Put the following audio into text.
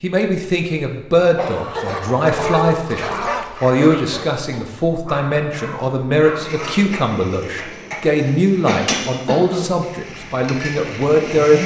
He may be thinking of bird dogs or dry fly fishing, while you are discussing the fourth dimension or the merits of a cucumber lotion. Gain new light on old subjects by looking at word derivation.